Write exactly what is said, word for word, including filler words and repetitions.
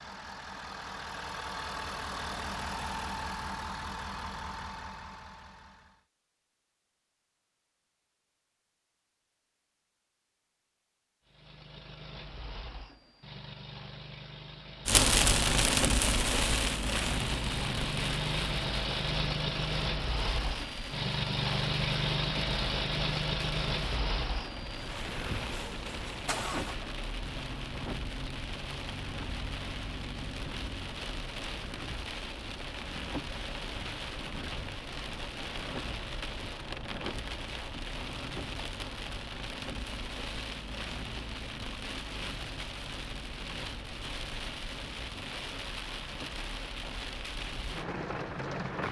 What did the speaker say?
(no speech)